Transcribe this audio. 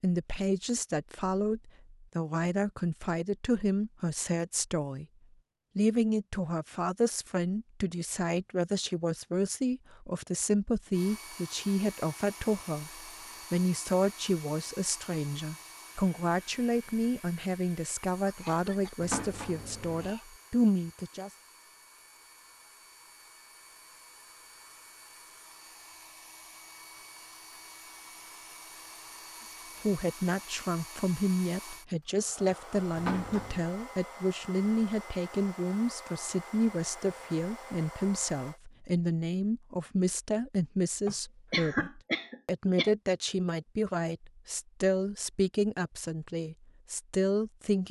In the pages that followed, the writer confided to him her sad story, leaving it to her father's friend to decide whether she was worthy of the sympathy which he had offered to her when he thought she was a stranger. Congratulate me on having discovered Roderick Westerfield's daughter. Do me the justice. Who had not shrunk from him yet, had just left the London hotel at which Linley had taken rooms for Sidney Westerfield and himself, in the name of Mr. and Mrs. Herbert. Admitted that she might be right, still speaking absently, still thinking